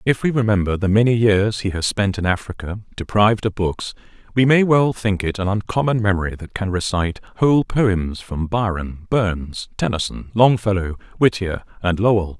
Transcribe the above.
If we remember the many years he has spent in Africa, deprived of books, we may well think it an uncommon memory that can recite whole poems from Byron, Burns, Tennyson, Longfellow, Whittier, and Lowell,